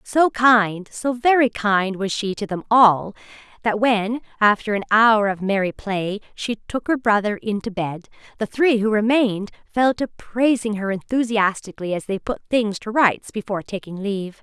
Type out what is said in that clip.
So kind, so very kind was she to them all, that when, after an hour of merry play, she took her brother into bed, the 3 who remained fell to praising her enthusiastically as they put things to rights before taking leave.